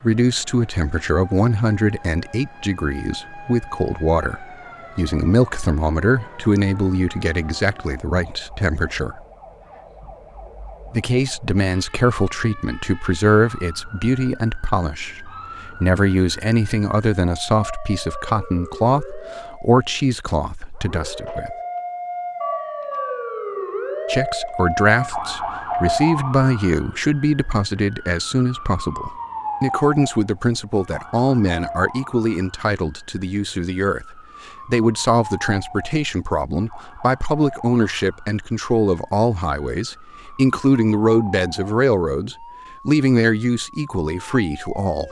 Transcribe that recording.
Reduce to a temperature of 108 degrees with cold water, using a milk thermometer to enable you to get exactly the right temperature. The case demands careful treatment to preserve its beauty and polish. Never use anything other than a soft piece of cotton cloth or cheesecloth to dust it with. Checks or drafts received by you should be deposited as soon as possible, in accordance with the principle that all men are equally entitled to the use of the earth. They would solve the transportation problem by public ownership and control of all highways, including the roadbeds of railroads, leaving their use equally free to all.